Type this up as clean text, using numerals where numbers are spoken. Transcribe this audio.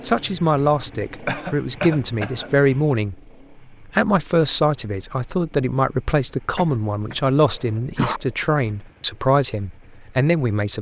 Such is my last stick, for it was given to me this very morning. At my first sight of it, I thought that it might replace the common one which I lost in an Easter train. Surprise him, and then we may